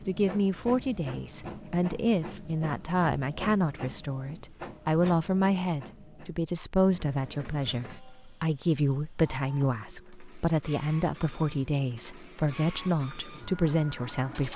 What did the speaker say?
to give me 40 days, and if in that time I cannot restore it, I will offer my head to be disposed of at your pleasure. I give you the time you ask, but at the end of the 40 days, forget not to present yourself before